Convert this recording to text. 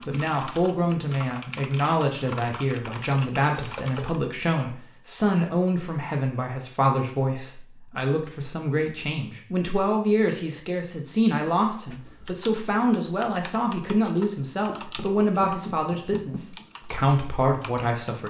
But now full grown to man, acknowledged as I hear By John the Baptist, and in public shown, Son owned from heaven by his Father's voice, I looked for some great change. When 12 years he scarce had seen, I lost him; but so found as well I saw he could not lose himself, But went about his Father's business. Count part of what I suffered